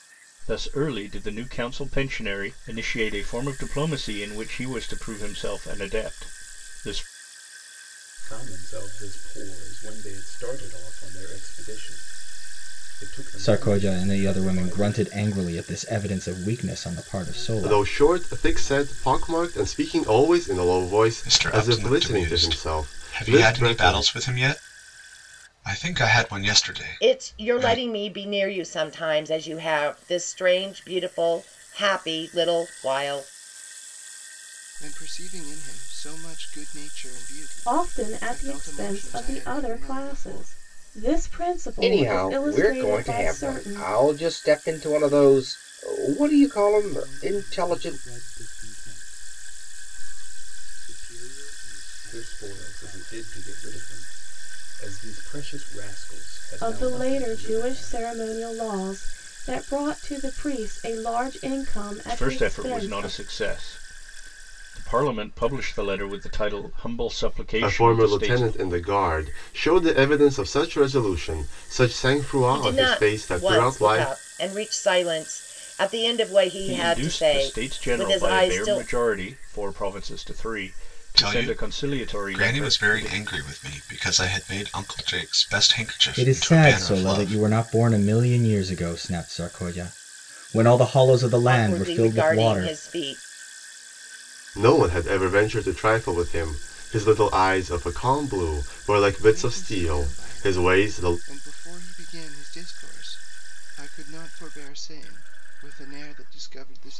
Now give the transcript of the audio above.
Thus early did the new council pensionary initiate a form of diplomacy in which he was to prove himself an adept. This commons of as poor as when they had started off on their expedition. Sarkoja and the other women grunted angrily at this evidence of weakness on the part of Sola. Though short, thick-set, pockmarked, and speaking always in a low voice, as if listening to himself. Have you had any battles with him yet? I think I had one yesterday. You're letting me be near you sometimes as you have this strange, beautiful, happy little while. And perceiving in him so much good nature and beauty. Often at the expense of the other classes. This principle we're going to have one. I'll just step into one of those, what do you call them, intelligent... Their spoils as it did to get rid of them, as these precious rascals had of the later Jewish ceremonial laws that brought to the priests a large income at the first effort was not a success. The Parliament published the letter with the title Humble Supplication. A former lieutenant in the Guard showed the evidence of such resolution, such sang-froid on his face that throughout life and reached silence at the end of what he had to say. The States General by a bare majority, 4 provinces to 3, to send a conciliatory letter. Granny was very angry with me because I had made Uncle Jake's best handkerchief into a banner of love. It is sad, Sola, that you were not born 1,000,000 years ago, snapped Sarkoja, when all the hollows of the land were filled with water. No one had ever ventured to trifle with him. His little eyes of a calm blue were like bits of steel. His ways... And before he began his discourse, I could not forbear saying, with an air that discovered this